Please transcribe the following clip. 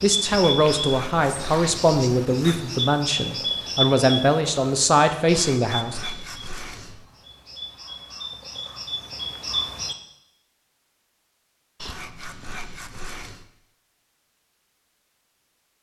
This tower rose to a height corresponding with the roof of the mansion, and was embellished on the side facing the house.